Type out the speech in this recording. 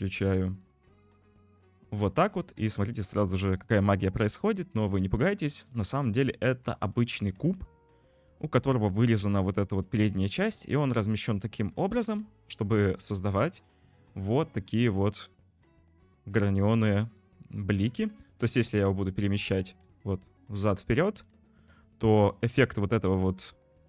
Включаю вот так вот. И смотрите сразу же, какая магия происходит. Но вы не пугайтесь. На самом деле это обычный куб, у которого вырезана вот эта вот передняя часть. И он размещен таким образом, чтобы создавать вот такие вот граненые блики. То есть если я его буду перемещать вот взад-вперед, то эффект вот этого вот